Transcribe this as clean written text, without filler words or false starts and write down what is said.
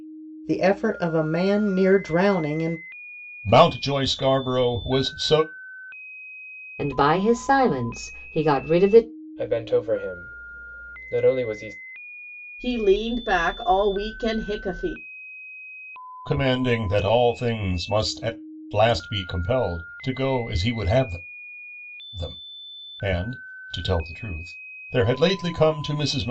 The effort of a man near drowning in Mountjoy Scarborough was so... And by his silence he got rid of the... I bent over him. Not only was he leaned back all weak and hiccoughly, commanding that all things must at last be compelled to go as he would have them. And, to tell the truth, there had lately come to Mrs.